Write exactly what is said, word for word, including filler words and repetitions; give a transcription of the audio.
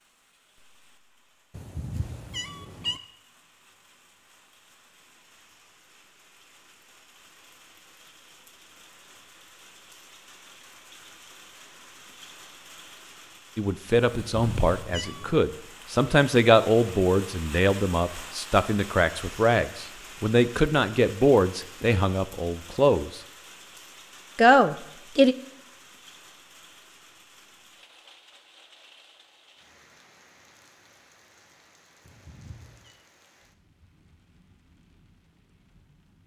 It would fit up its own part as it could. Sometimes they got old boards and nailed them up, stuffing the cracks with rags. When they could not get boards, they hung up old clothes. Go. Get it.